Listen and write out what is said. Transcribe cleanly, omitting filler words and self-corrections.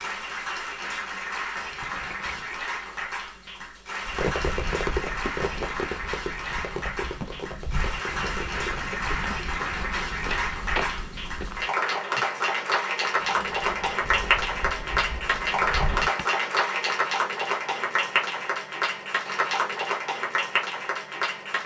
(no speech)